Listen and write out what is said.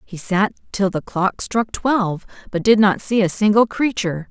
He sat till the clock struck 12, but did not see a single creature.